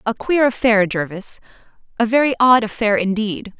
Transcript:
A queer affair, Jervis. A very odd affair indeed.